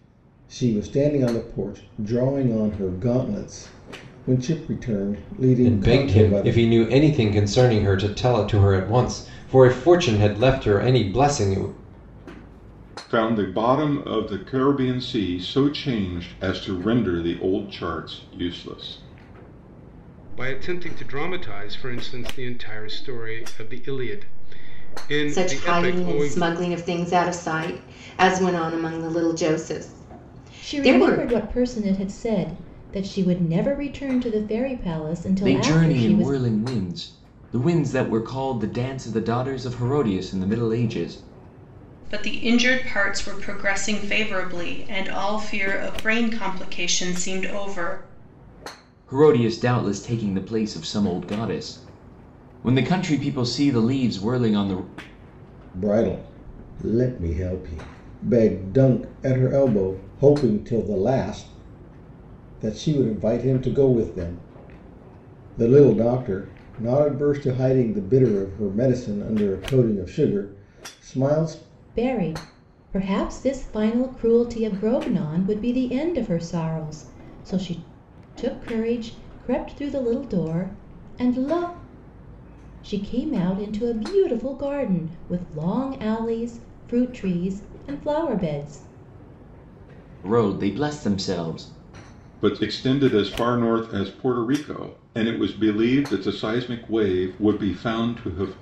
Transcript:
She was standing on the porch, drawing on her gauntlets, when Chip returned, leading and begged him, if he knew anything concerning her, to tell it to her at once, for if fortune had left her any blessing, it would found the bottom of the Caribbean Sea so changed as to render the old charts useless. By attempting to dramatize, for instance, the entire story of the Iliad. In such hiding and smuggling of things out of sight as went on among the little Josephs. She remembered what Percinet had said, that she would never return to the fairy palace until after she was... They journey in whirling winds, the winds that were called the dance of the daughters of Herodias in the Middle Ages. But the injured parts were progressing favorably, and all fear of brain complications seemed over. Herodias doubtless taking the place of some old goddess. When the country people see the leaves whirling on the... Bridle, let me help you, begged Dunk at her elbow, hoping till the last that she would invite him to go with them. The little doctor, not averse to hiding the bitter of her medicine under a coating of sugar, smiled. Buried. Perhaps this final cruelty of Grognon would be the end of her sorrows. So she took courage, crept through the little door, and lo! She came out into a beautiful garden with long alleys, fruit trees, and flower beds. Road, they blessed themselves, but extended as far north as Puerto Rico, and it was believed that the seismic wave would be found to have